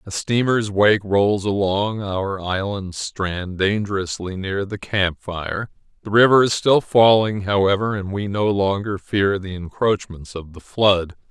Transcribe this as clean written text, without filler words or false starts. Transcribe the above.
A steamer's wake rolls along our island strand dangerously near the campfire. The river is still falling, however, and we no longer fear the encroachments of the flood.